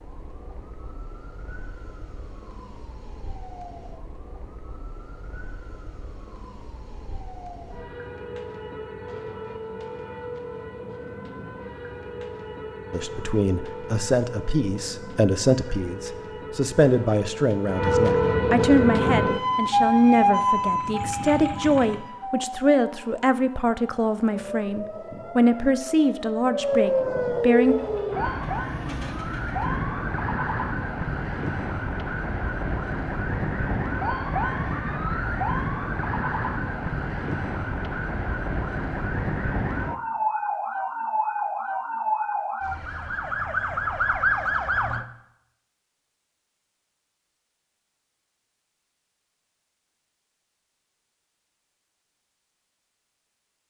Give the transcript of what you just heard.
Between a cent apiece and a centipede's, suspended by a string round his neck. I turned my head and shall never forget the ecstatic joy which thrilled through every particle of my frame when I perceived a large brig bearing